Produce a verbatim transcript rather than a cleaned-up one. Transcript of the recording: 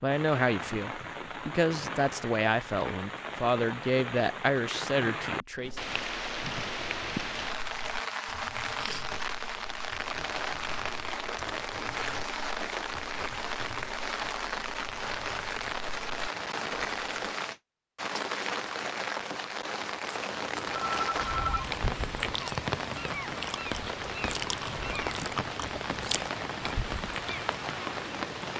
but I know how you feel, because that's the way I felt when Father gave that Irish setter to the Tracy.